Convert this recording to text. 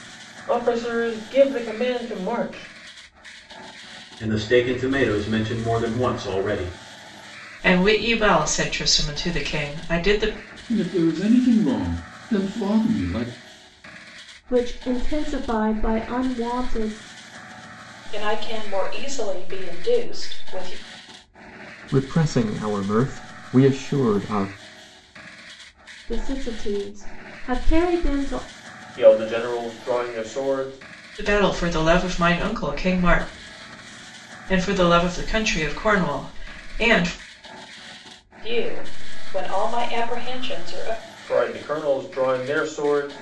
Officers, give the command to march. And the steak and tomatoes mentioned more than once already. And wit ye well, said Tristram unto the king, I did the... And if there is anything wrong, then flog me like... Which intensified by unwonted... And I can more easily be induced with you. Repressing our mirth, we assured our vicissitudes, have carried them to... yelled the generals, drawing their swords. The battle for the love of mine uncle, King Mark, and for the love of the country of Cornwall, and... You, when all my apprehensions are... cried the colonels, drawing their swords.